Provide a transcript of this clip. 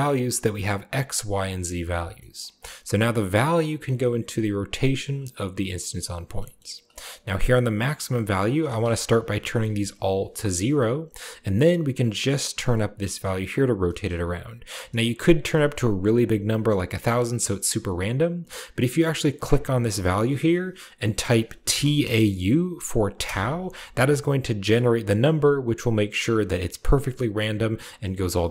values that we have X, Y, and Z values. So now the value can go into the rotation of the instance on points. Now here on the maximum value, I want to start by turning these all to 0, and then we can just turn up this value here to rotate it around. Now you could turn up to a really big number like 1000, so it's super random, but if you actually click on this value here and type TAU for tau, that is going to generate the number, which will make sure that it's perfectly random and goes all